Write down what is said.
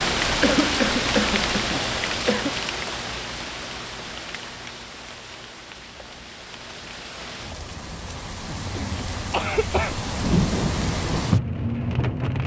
(no speech)